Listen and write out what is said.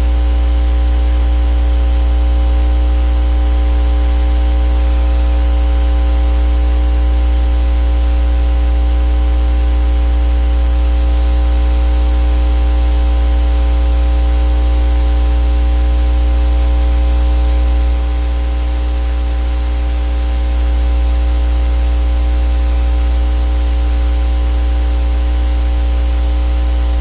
(no speech)